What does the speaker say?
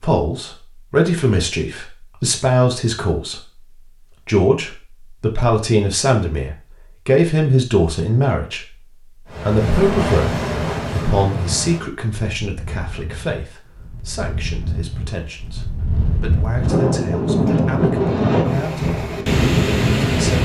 Poles, ready for mischief, espoused his cause. George, the Palatine of Sandomir, gave him his daughter in marriage, and the Pope of Rome, upon his secret confession of the Catholic faith, sanctioned his pretensions, but wagged their tails with amicable